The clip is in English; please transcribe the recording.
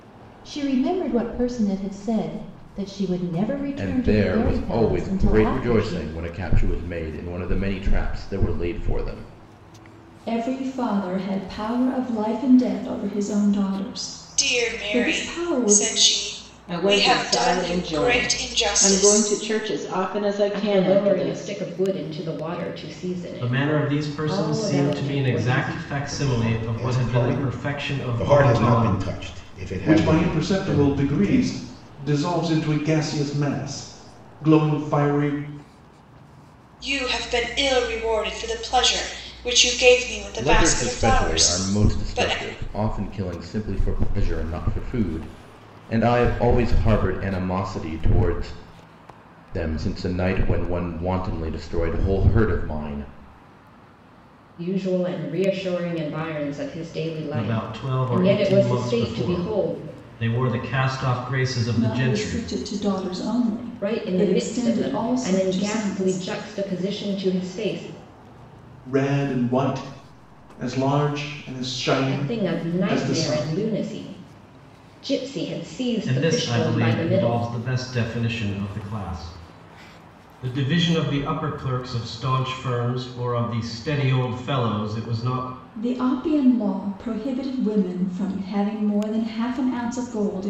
She remembered what Percinet had said, that she would never return to the fairy palace. And there was always great rejoicing when a capture was made in one of the many traps that were laid for them. Every father had power of life and death over his own daughters. Dear Mary, said she, we have done you great injustice. I'm going to church as often as I can lowering a stick of wood into the water to season it. The manner of these persons seemed to be an exact facsimile of what had been the perfection of the heart. Has not been touched. If it which by imperceptible degrees dissolves into a gaseous mass, glowing fiery. You have been ill rewarded for the pleasure which you gave me with the basket of flowers. Leopards especially are most destructive, often killing simply for pleasure and not for food, and I have always harbored animosity towards them since the night when one wantonly destroyed a whole herd of mine. Usual and reassuring environs of his daily life. About 12 or 18 months before, and yet it was his state to behold. They wore the cast-off graces of the gentry. Not restricted to daughters only. Right in the midst of them, and in ghastly juxtaposition to his face. Red and white, as large and as shining as the sun. A thing of nightmare and lunacy. Gypsy had seized the fishbone by the middle. And this, I believe, involves the best definition of the class. The division of the upper clerks of staunch firms, or of the steady old fellows, it was not. The Oppian law prohibited women from having more than half an ounce of gold